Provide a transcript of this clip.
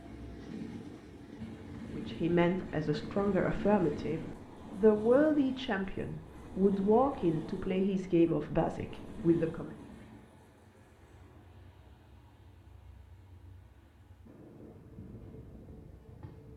which he meant as a stronger affirmative, the worthy champion would walk in to play his game of basic with the comment.